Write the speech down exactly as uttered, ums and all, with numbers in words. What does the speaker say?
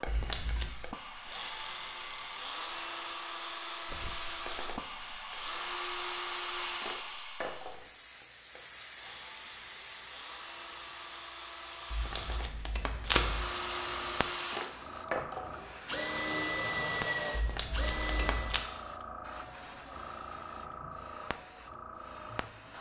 (no speech)